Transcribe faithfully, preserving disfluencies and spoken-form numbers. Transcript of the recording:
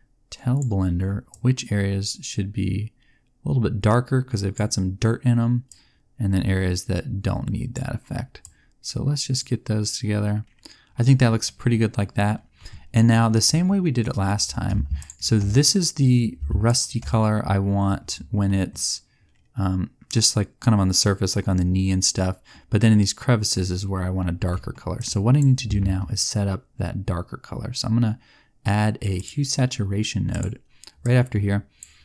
tell Blender which areas should be a little bit darker because they've got some dirt in them, and then areas that don't need that effect. So let's just get those together. I think that looks pretty good like that. And now the same way we did it last time. So this is the rusty color I want when it's um, just like kind of on the surface, like on the knee and stuff. But then in these crevices is where I want a darker color. So what I need to do now is set up that darker color. So I'm gonna add a hue saturation node right after here.